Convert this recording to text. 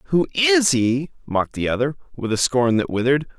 "Who is he?" mocked the other, with a scorn that withered.